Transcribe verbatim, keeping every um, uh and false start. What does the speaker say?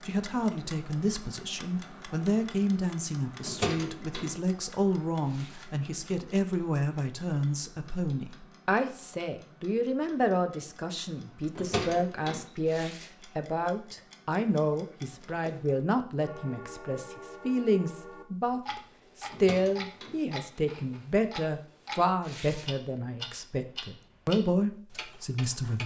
She had hardly taken this position when there came dancing up the street, with his legs all wrong and his head everywhere by turns, a pony. "I say, do you remember our discussion in Petersburg?" asked Pierre. "About?" "I know his pride will not let him express his feelings, but still he has taken it better, far better than I expected." "Well, boy," said Mister Wither,